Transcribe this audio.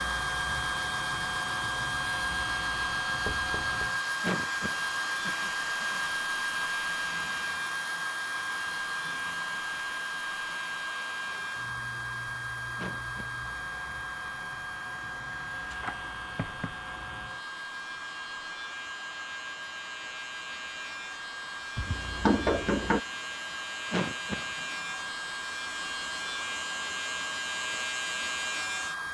(no speech)